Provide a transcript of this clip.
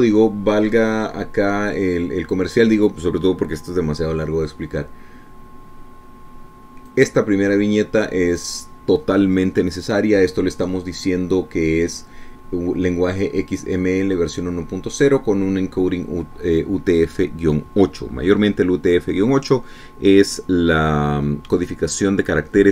Digo, valga acá el comercial, digo, sobre todo porque esto es demasiado largo de explicar. Esta primera viñeta es totalmente necesaria. Esto le estamos diciendo que es un lenguaje XML versión 1.0 con un encoding UTF-8. Mayormente el UTF-8 es la codificación de caracteres